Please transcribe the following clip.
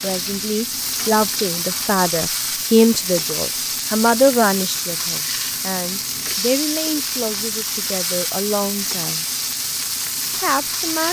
presently fluffy the father came to the door. Her mother vanished with him, and they remained closeted together a long time. Perhaps the man